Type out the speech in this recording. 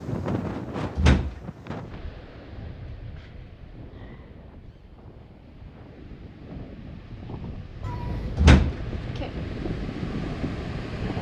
(no speech)